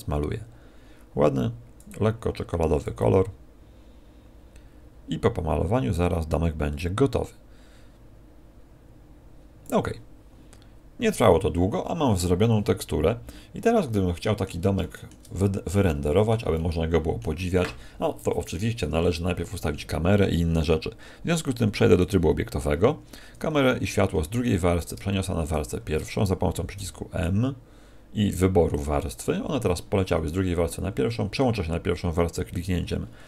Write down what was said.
Zmaluję. Ładny, lekko czekoladowy kolor. I po pomalowaniu zaraz domek będzie gotowy. Ok. Nie trwało to długo, a mam zrobioną teksturę. I teraz, gdybym chciał taki domek wyrenderować, aby można go było podziwiać, no to oczywiście należy najpierw ustawić kamerę i inne rzeczy. W związku z tym przejdę do trybu obiektowego. Kamerę i światło z drugiej warstwy przeniosę na warstwę pierwszą za pomocą przycisku M i wyboru warstwy. One teraz poleciały z drugiej warstwy na pierwszą. Przełączę się na pierwszą warstwę kliknięciem